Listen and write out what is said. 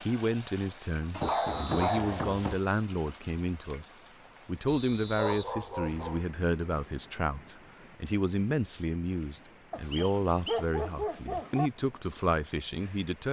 He went in his turn, and when he was gone the landlord came in to us. We told him the various histories we had heard about his trout, and he was immensely amused, and we all laughed very heartily. When he took to fly fishing, he determined